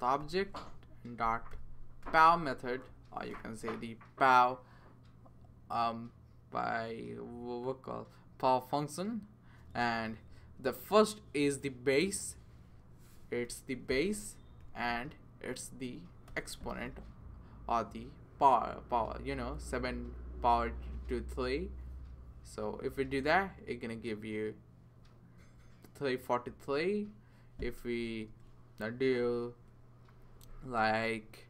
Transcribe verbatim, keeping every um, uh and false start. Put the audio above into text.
the object dot pow method, or you can say the pow um, by what we call pow function, and the first is the base, it's the base, and it's the exponent or the power power you know seven power to three. So if we do that, it's gonna give you three forty-three. If we do like